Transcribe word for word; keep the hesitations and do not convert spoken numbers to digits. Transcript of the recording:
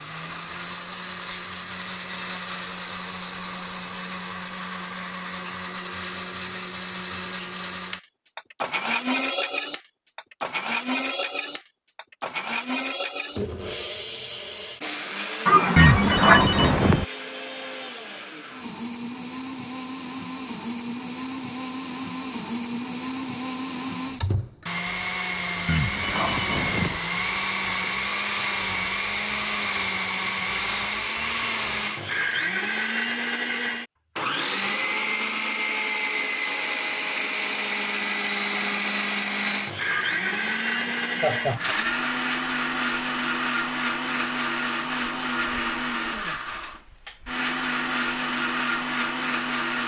(no speech)